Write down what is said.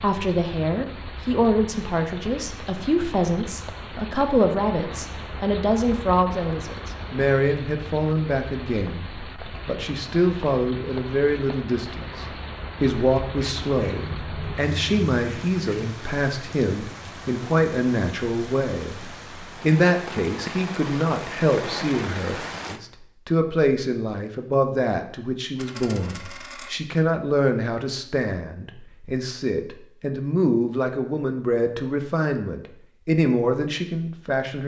After the hare, he ordered some partridges, a few pheasants, a couple of rabbits, and a dozen frogs and lizards. Marian had fallen back again, but she still followed at a very little distance. His walk was slow, and she might easily have passed him in quite a natural way. In that case he could not help seeing her raised to a place in life above that to which she was born. She cannot learn how to stand and sit and move like a woman bred to refinement, any more than she can fashion